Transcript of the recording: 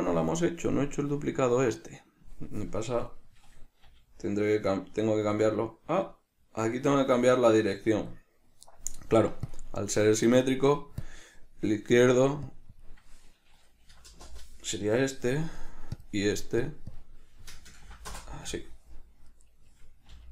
No la hemos hecho, no he hecho el duplicado este. Me pasa... tengo que cambiarlo. Ah, aquí tengo que cambiar la dirección. Claro, al ser simétrico, el izquierdo sería este y este así.